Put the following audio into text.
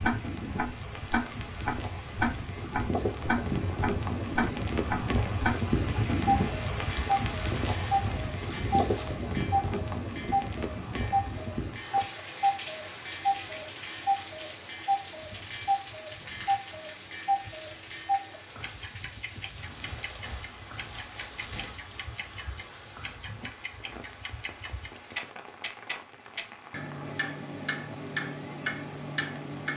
(no speech)